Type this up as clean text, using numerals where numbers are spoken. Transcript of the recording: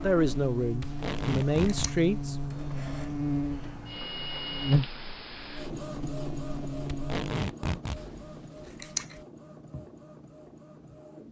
There is no room. On the main streets.